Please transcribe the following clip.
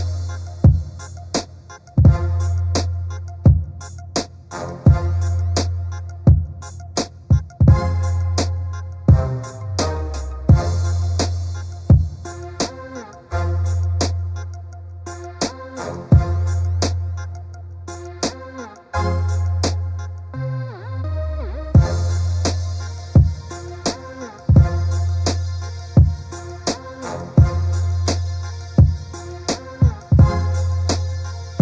(no speech)